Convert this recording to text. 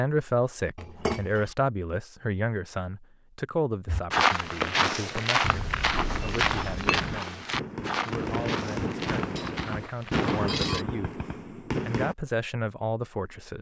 Cassandra fell sick, and Aristobulus, her younger son, took hold of this opportunity with his domestics, of which he had great many, who were all of them his tenants, on account of the warmth of their youth, and got possession of all the fortresses.